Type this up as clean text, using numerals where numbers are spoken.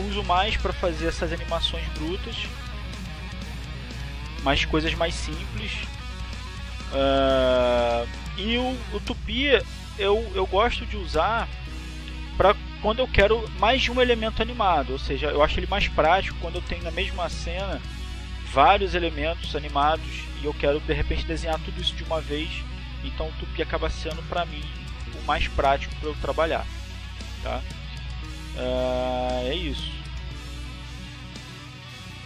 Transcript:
uso mais para fazer essas animações brutas, mais coisas mais simples. E o Tupi eu gosto de usar para quando eu quero mais de um elemento animado, ou seja, eu acho ele mais prático quando eu tenho na mesma cena vários elementos animados e eu quero de repente desenhar tudo isso de uma vez. Então o Tupi acaba sendo para mim o mais prático para eu trabalhar, tá? É isso.